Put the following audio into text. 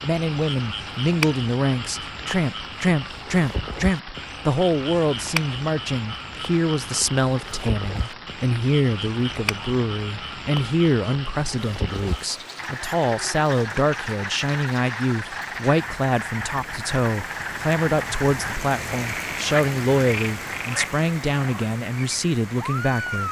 Men and women mingled in the ranks. Tramp, tramp, tramp, tramp. The whole world seemed marching. Here was the smell of tanning, and here the reek of a brewery, and here unprecedented reeks. A tall, sallow, dark-haired, shining-eyed youth, white-clad from top to toe, clambered up towards the platform, shouting loyally, and sprang down again and receded looking backward.